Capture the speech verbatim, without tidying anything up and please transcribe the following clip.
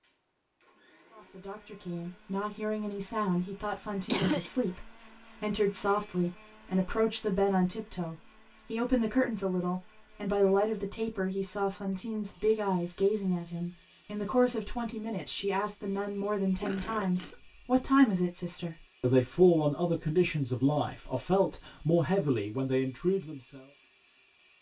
The doctor came. Not hearing any sound, he thought Fantine was asleep, entered softly, and approached the bed on tiptoe. He opened the curtains a little, and by the light of the taper he saw Fantine's big eyes gazing at him. In the course of twenty minutes she asked the nun more than ten times, "What time is it, sister?" They fall on other conditions of life, are felt more heavily when they intrude themselves.